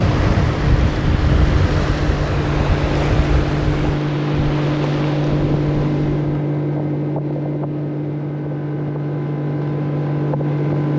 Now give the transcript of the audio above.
(no speech)